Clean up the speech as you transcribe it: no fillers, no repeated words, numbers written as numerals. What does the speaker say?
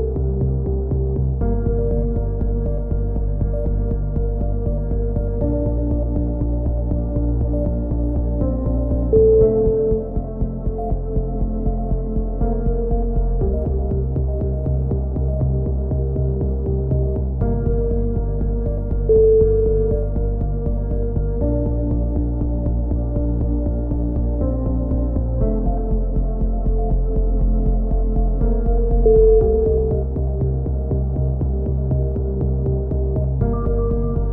(no speech)